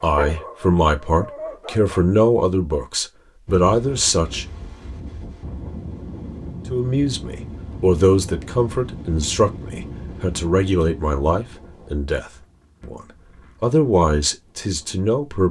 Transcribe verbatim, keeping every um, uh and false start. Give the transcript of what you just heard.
I, for my part, care for no other books, but either such to amuse me, or those that comfort and instruct me how to regulate my life and death. One. Otherwise, 'tis to no purpose